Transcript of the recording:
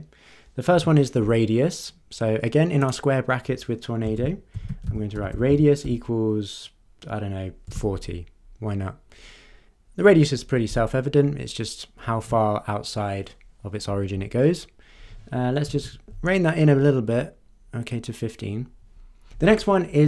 The first one is the radius. So again, in our square brackets with Tornado, I'm going to write radius equals, I don't know, 40. Why not? The radius is pretty self-evident. It's just how far outside of its origin it goes. Let's just rein that in a little bit. Okay, to 15. The next one is